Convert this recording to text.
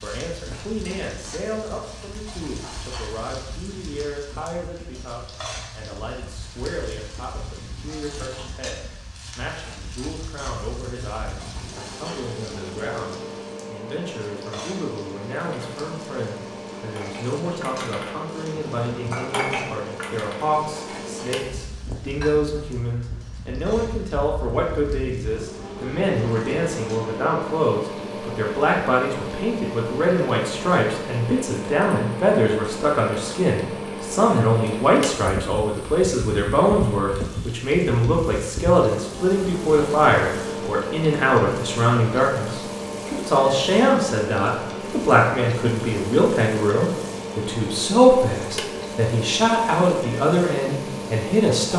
For answer, Queen Anne sailed up from the sea, took a ride through the air as high as a treetop, and alighted squarely at the top of the peculiar person's head, smashing the jeweled crown over his eyes, tumbling him to the ground. The adventurers from Boogaloo were now his firm friends, and there was no more talk about conquering and biting Indians party. There are hawks, snakes, dingoes, and humans, and no one can tell for what good they exist. The men who were dancing were without clothes, but their black bodies were painted with red and white stripes, and bits of down and feathers were stuck on their skin. Some had only white stripes all over the places where their bones were, which made them look like skeletons flitting before the fire, or in and out of the surrounding darkness. "It's all sham," said Dot. "The black man couldn't be a real kangaroo." The tube so fast that he shot out at the other end and hit a stone